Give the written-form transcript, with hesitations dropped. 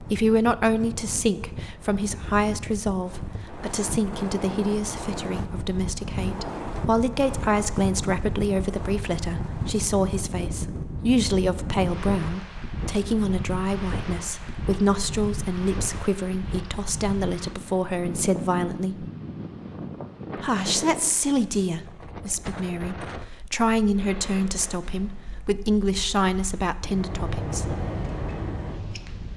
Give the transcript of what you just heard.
if he were not only to sink from his highest resolve, but to sink into the hideous fettering of domestic hate. While Lydgate's eyes glanced rapidly over the brief letter, she saw his face, usually of pale brown, taking on a dry whiteness. With nostrils and lips quivering, he tossed down the letter before her and said violently, "Hush, that's silly, dear," whispered Mary, trying in her turn to stop him, with English shyness about tender topics.